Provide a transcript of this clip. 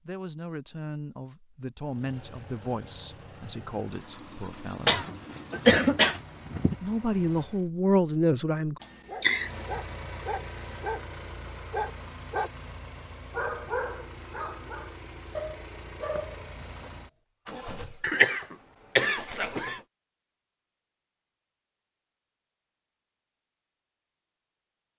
There was no return of the torment of the voice, as he called it, poor fellow. Nobody in the whole world knows what I'm...